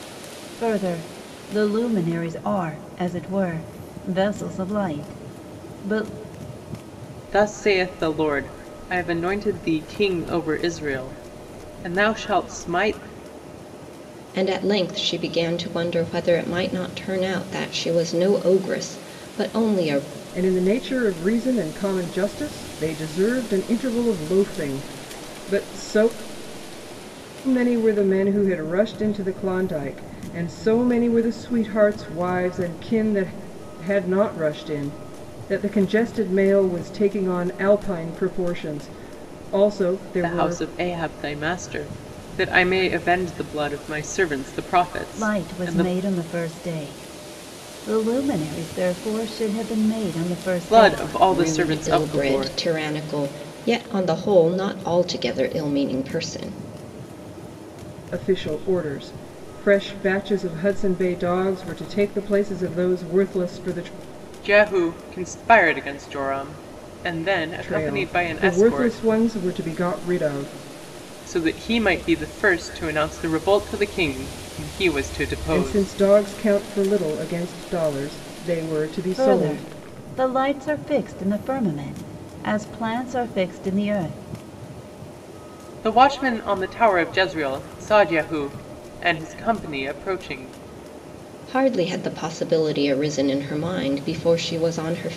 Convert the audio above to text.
Further, the luminaries are, as it were, vessels of light. But thus saith the Lord, I have anointed thee king over Israel, and thou shalt smite. And at length she began to wonder whether it might not turn out that she was no ogress, but only a... And in the nature of reason and common justice, they deserved an interval of loafing. But so many were the men who had rushed into the Klondike, and so many were the sweethearts, wives, and kin that had not rushed in, that the congested mail was taking on alpine proportions. Also, there were... The house of Ahab thy master, that I may avenge the blood of my servants the prophets. Light was made on the first day. The luminaries, therefore, should have been made on the first blood day. Of all the servants of the Lord. Tyrannical, yet on the whole not altogether ill-meaning person. Official orders. Fresh batches of Hudson Bay dogs were to take the places of those worthless for the... Jehu conspired against Joram, and then, accompanied by an escort... The worthless ones were to be got rid of, so that he might be the first to announce the revolt to the king, whom he was to depose. And since dogs count for little against dollars, they were to be sold. The lights are fixed in the firmament, as plants are fixed in the earth. The watchman on the tower of Jezreel saw Jehu and his company approaching. Hardly had the possibility arisen in her mind before she was on her